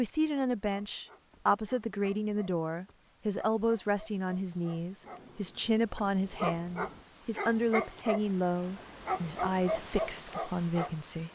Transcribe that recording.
He was seated on a bench opposite the grating in the door, his elbows resting on his knees, his chin upon his hand, his underlip hanging low, and his eyes fixed upon vacancy.